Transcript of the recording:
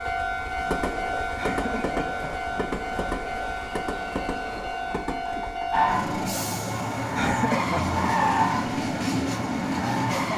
(no speech)